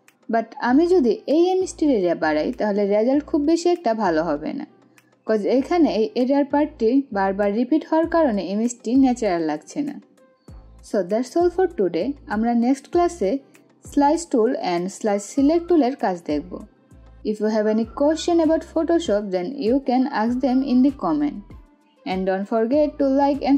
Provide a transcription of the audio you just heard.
But আমি যদি এই এমএসটির এরিয়া বাড়াই তাহলে রেজাল্ট খুব বেশি একটা ভালো হবে না, কজ এখানে এই এরিয়ার পার্টটি বারবার রিপিট হওয়ার কারণে এমএসটি ন্যাচারাল লাগছে না। So that's all for today. আমরা নেক্সট ক্লাসে slice tool and slice select টুলের কাজ দেখব। If you have any question about Photoshop, then you can ask them in the comment. And don't forget to like and